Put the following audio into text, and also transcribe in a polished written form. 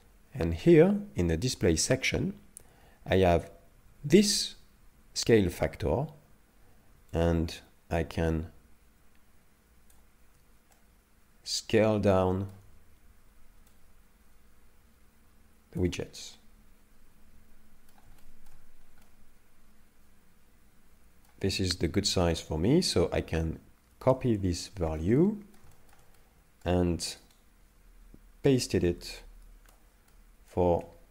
And here in the display section, I have this scale factor, and I can scale down the widgets. This is the good size for me, so I can copy this value and paste it for